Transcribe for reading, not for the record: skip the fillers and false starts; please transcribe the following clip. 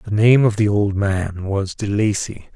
The name of the old man was De Lacy,